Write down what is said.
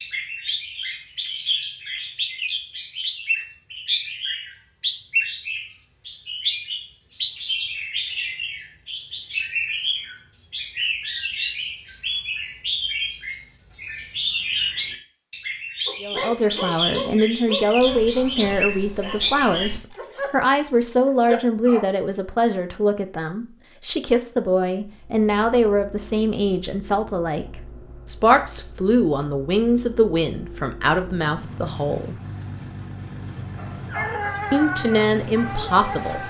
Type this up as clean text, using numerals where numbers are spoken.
Yellow elderflower, and in her yellow waving hair a wreath of the flowers. Her eyes were so large and blue that it was a pleasure to look at them. She kissed the boy, and now they were of the same age and felt alike. Sparks flew on the wings of the wind from out of the mouth of the hole. It seemed to Nan impossible